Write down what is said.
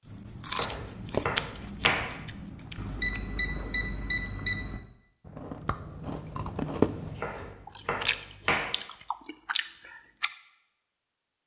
(no speech)